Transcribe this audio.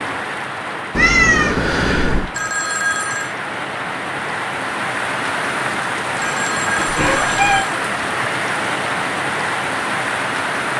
(no speech)